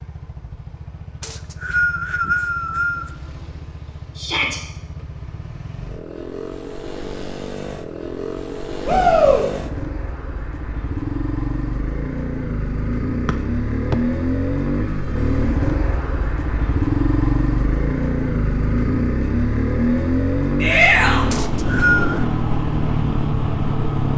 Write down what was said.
Shit!